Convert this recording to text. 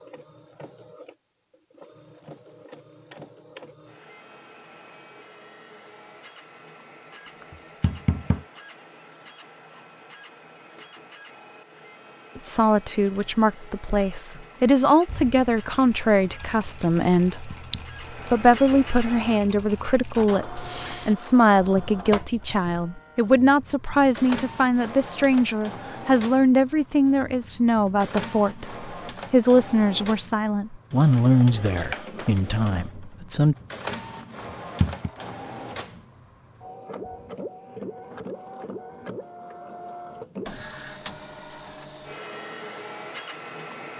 Solitude which marked the place. It is altogether contrary to custom, but Beverly put her hand over the critical lips and smiled like a guilty child. It would not surprise me to find that this stranger has learned everything there is to know about the fort. His listeners were silent. One learns there in time, but some...